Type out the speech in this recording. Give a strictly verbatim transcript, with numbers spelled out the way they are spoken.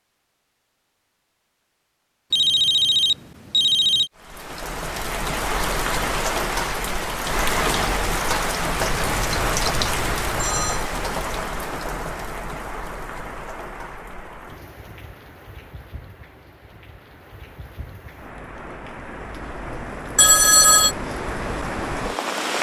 (no speech)